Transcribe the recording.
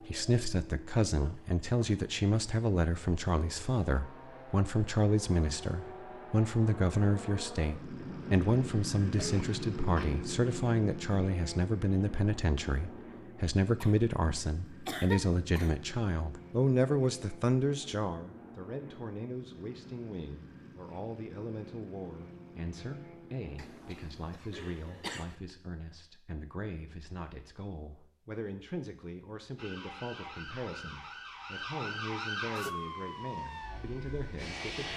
He sniffs at the cousin and tells you that she must have a letter from Charlie's father, one from Charlie's minister, one from the governor of your state, and one from some disinterested party certifying that Charlie has never been in the penitentiary, has never committed arson, and is a legitimate child. Oh, never was the thunder's jar, the red tornado's wasting wing, or all the elemental war. Answer A, because life is real, life is earnest, and the grave is not its goal. Whether intrinsically or simply in default of comparison, at home he is invariably a great man, putting to their heads that the